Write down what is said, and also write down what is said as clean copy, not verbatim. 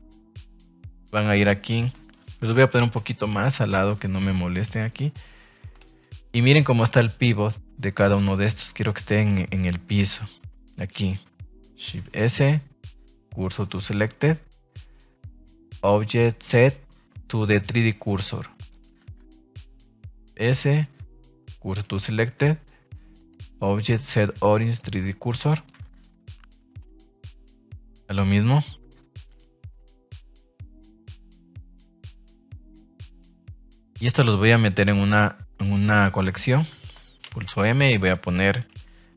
Van a ir aquí. Los voy a poner un poquito más al lado, que no me molesten aquí. Y miren cómo está el pivot de cada uno de estos. Quiero que estén en el piso. Aquí. Shift S. Cursor to selected. Object set to the 3D cursor. S. Cursor to selected. Object set orange 3D cursor. Es lo mismo. Y estos los voy a meter en una colección. Pulso M y voy a poner